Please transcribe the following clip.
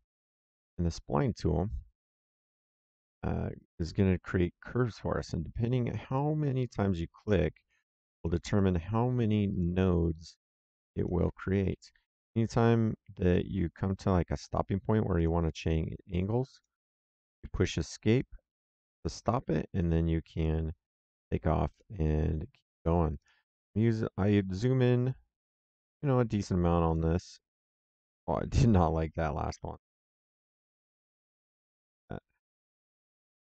And the spline tool is going to create curves for us. And depending on how many times you click, will determine how many nodes it will create. Anytime that you come to like a stopping point where you want to change angles, you push escape to stop it, and then you can take off and keep going. I zoom in, a decent amount on this. Oh, I did not like that last one.